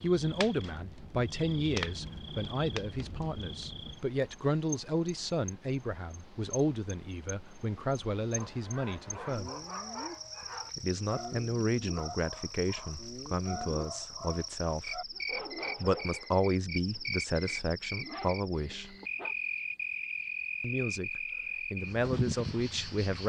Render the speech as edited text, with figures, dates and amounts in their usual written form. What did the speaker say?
He was an older man by 10 years than either of his partners, but yet Grundle's eldest son, Abraham, was older than either when Crasweller lent his money to the firm. It is not an original gratification coming to us of itself, but must always be the satisfaction of a wish. Music, in the melodies of which we have